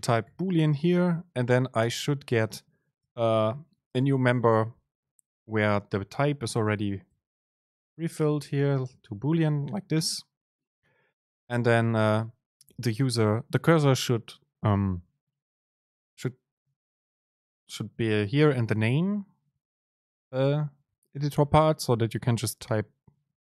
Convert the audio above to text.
type Boolean here, and then I should get a new member where the type is already refilled here to Boolean like this. And then the cursor should be here in the name editor part, so that you can just type